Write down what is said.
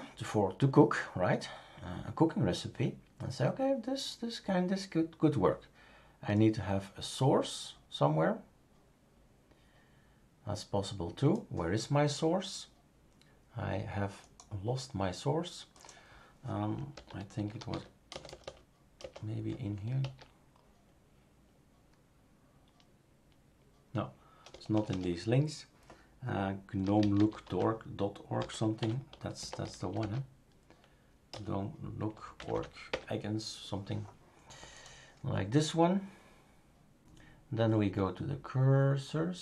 to cook, right? A cooking recipe, and say, okay, this could work. I need to have a source somewhere. That's possible too. Where is my source? I have lost my source. I think it was maybe in here. No, it's not in these links. gnomelook.org something. That's the one. Huh? GnomeLook.org against something like this one. Then we go to the cursors.